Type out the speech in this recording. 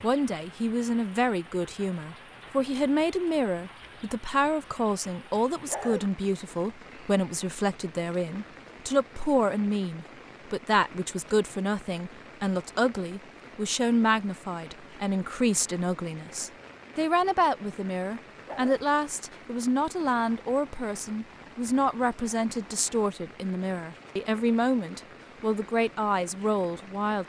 One day he was in a very good humour, for he had made a mirror with the power of causing all that was good and beautiful, when it was reflected therein, to look poor and mean, but that which was good for nothing and looked ugly was shown magnified and increased in ugliness. They ran about with the mirror, and at last it was not a land or a person was not represented distorted in the mirror every moment, while the great eyes rolled wildly.